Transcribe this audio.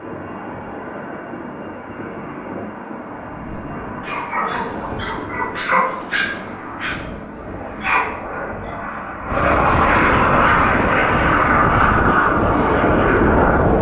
(no speech)